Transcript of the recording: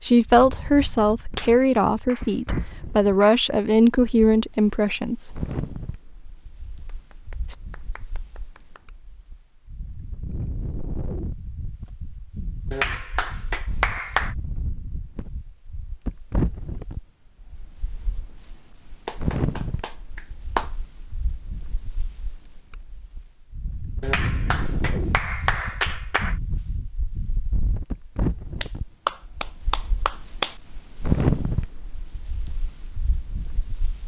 She felt herself carried off her feet by the rush of incoherent impressions.